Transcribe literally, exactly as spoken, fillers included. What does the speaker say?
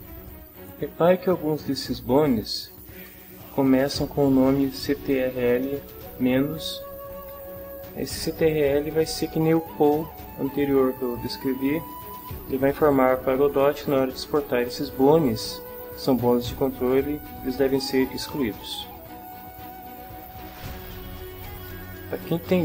Repare que alguns desses bones começam com o nome C T R L menos. Esse C T R L vai ser que nem o call anterior que eu descrevi. Ele vai informar para o Godot que na hora de exportar esses bones, são bones de controle, eles devem ser excluídos. Para quem tem